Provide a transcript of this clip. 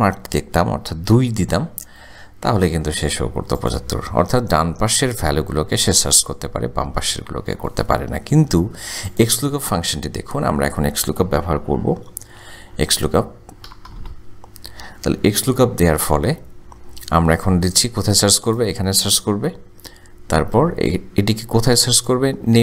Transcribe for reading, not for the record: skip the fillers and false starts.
mark দেখতাম অর্থাৎ 2 দিতাম তাহলে কিন্তু সে শো করতো 75 অর্থাৎ ডান পাশের ভ্যালুগুলোকে সে সার্চ করতে পারে বাম পাশেরগুলোকে করতে পারে না কিন্তু xlookup ফাংশনটি দেখুন আমরা এখন xlookup ব্যবহার করব xlookup তাহলে xlookup দেওয়ার ফলে আমরা এখন দিচ্ছি কোথায় সার্চ করবে এখানে সার্চ করবে তারপর এটিকে কোথায় সার্চ করবে